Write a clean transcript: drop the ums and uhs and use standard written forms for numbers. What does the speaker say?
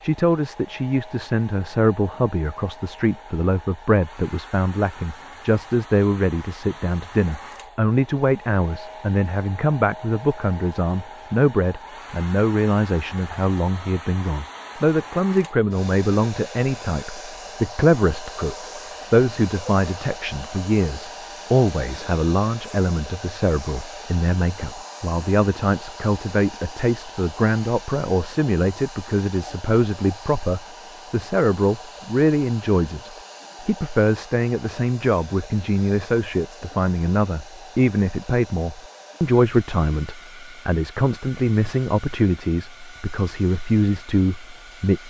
She told us that she used to send her cerebral hubby across the street for the loaf of bread that was found lacking just as they were ready to sit down to dinner, only to wait hours and then have him come back with a book under his arm, no bread, and no realization of how long he had been gone. Though the clumsy criminal may belong to any type, the cleverest crooks, those who defy detection for years, always have a large element of the cerebral in their makeup, while the other types cultivate a taste for grand opera or simulate it because it is supposedly proper. The cerebral really enjoys it. He prefers staying at the same job with congenial associates to finding another, even if it paid more. He enjoys retirement and is constantly missing opportunities because he refuses to